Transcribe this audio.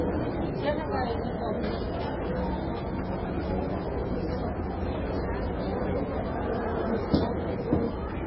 (no speech)